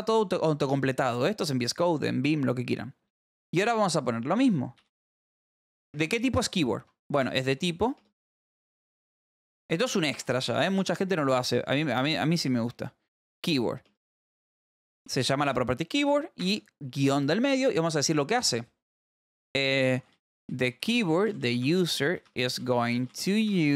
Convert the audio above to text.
todo autocompletado. Esto es en VS Code, en Vim, lo que quieran. Y ahora vamos a poner lo mismo. ¿De qué tipo es keyword? Bueno, es de tipo. Esto es un extra ya, ¿eh? Mucha gente no lo hace. A mí sí me gusta. Keyword. Se llama la property keyword y guión del medio. Y vamos a decir lo que hace. The keyword the user is going to use